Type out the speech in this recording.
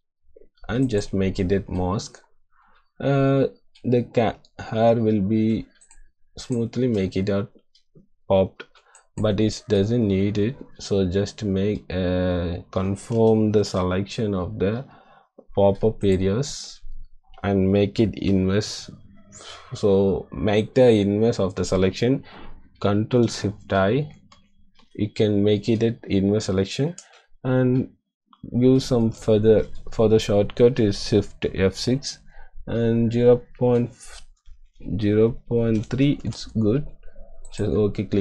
and just make it a mask. The hair will be smoothly make it out popped, but it doesn't need it. So just make confirm the selection of the pop-up areas and make it inverse. So make the inverse of the selection, Control Shift I, you can make it an inverse selection, and use some further for the shortcut is Shift F6 and 0.3, it's good. So okay, click